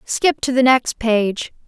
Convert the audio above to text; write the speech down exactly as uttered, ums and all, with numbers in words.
Skip to the next page.